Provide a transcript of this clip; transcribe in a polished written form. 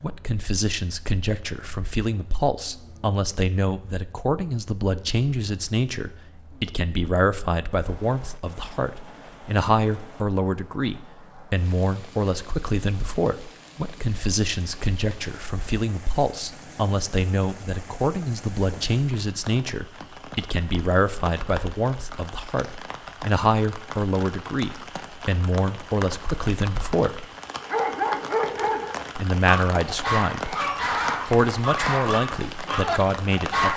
What can physicians conjecture from feeling the pulse, unless they know that according as the blood changes its nature, it can be rarefied by the warmth of the heart, in a higher or lower degree, and more or less quickly than before? What can physicians conjecture from feeling the pulse, unless they know that according as the blood changes its nature, it can be rarefied by the warmth of the heart, in a higher or lower degree, and more or less quickly than before? In the manner I described. For it is much more likely that God made it at